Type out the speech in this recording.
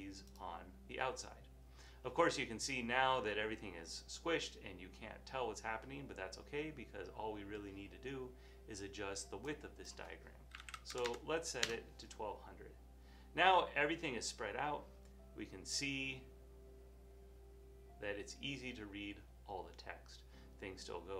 on the outside. Of course, you can see now that everything is squished and you can't tell what's happening, but that's okay because all we really need to do is adjust the width of this diagram. So let's set it to 1200. Now everything is spread out. We can see that it's easy to read all the text. Things still go